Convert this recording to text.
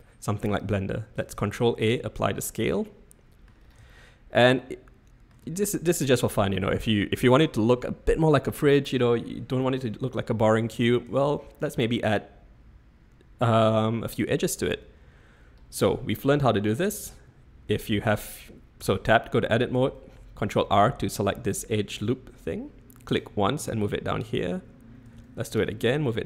something like Blender. Let's Control A, apply the scale. And this is just for fun, you know. If you want it to look a bit more like a fridge, you know, you don't want it to look like a boring cube, well, let's maybe add a few edges to it. So we've learned how to do this. If you have, so tap, go to edit mode, Control R to select this edge loop thing. Click once and move it down here. Let's do it again, move it